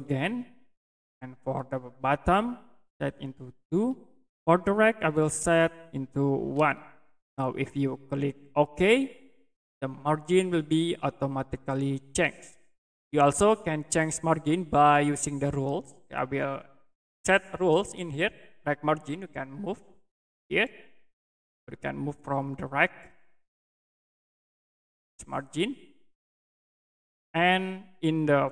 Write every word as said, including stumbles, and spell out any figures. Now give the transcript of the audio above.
again, and for the bottom set into two. For the rack I will set into one. Now if you click OK, the margin will be automatically changed. You also can change margin by using the rules. I will set rules in here. Rack margin you can move here. You can move from the rack margin, and in the